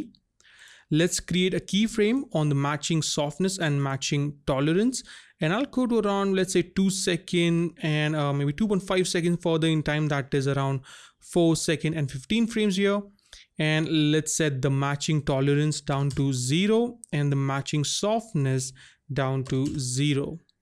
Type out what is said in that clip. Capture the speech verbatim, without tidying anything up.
Let's create a keyframe on the matching softness and matching tolerance. And I'll go to around, let's say two seconds and uh, maybe two point five seconds further in time. That is around four seconds and fifteen frames here. And let's set the matching tolerance down to zero and the matching softness down to zero.